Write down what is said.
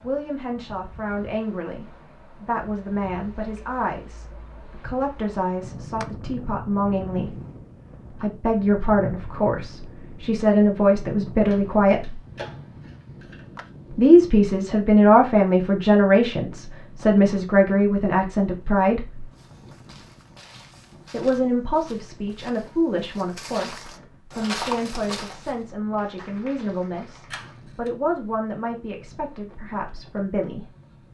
William Henshaw frowned angrily. That was the man, but his eyes, the collector's eyes, sought the teapot longingly. "I beg your pardon, of course," she said in a voice that was bitterly quiet. "These pieces have been in our family for generations," said Mrs. Greggory with an accent of pride. It was an impulsive speech, and a foolish one, of course, from the standpoint of sense and logic and reasonableness, but it was one that might be expected, perhaps, from Billy.